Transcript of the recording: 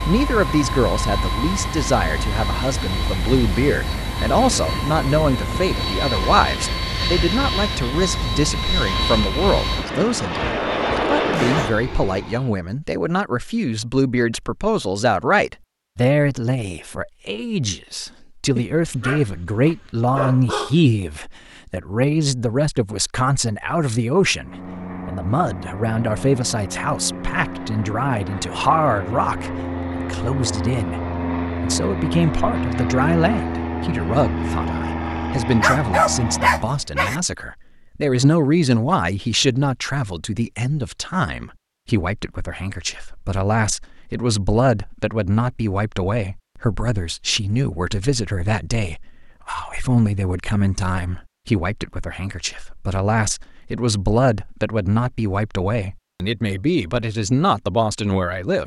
Neither of these girls had the least desire to have a husband with a blue beard, and also, not knowing the fate of the other wives, they did not like to risk disappearing from the world as those had done. But being very polite young women, they would not refuse Bluebeard's proposals outright. There it lay for ages, till the earth gave a great long heave that raised the rest of Wisconsin out of the ocean, and the mud around our Favosite's house packed and dried into hard rock and closed it in. And so it became part of the dry land. Peter Rugg, thought I, has been traveling since the Boston Massacre. There is no reason why he should not travel to the end of time. He wiped it with her handkerchief, but alas, it was blood that would not be wiped away. Her brothers, she knew, were to visit her that day. Oh, if only they would come in time. He wiped it with her handkerchief, but alas, it was blood that would not be wiped away. It may be, but it is not the Boston where I live.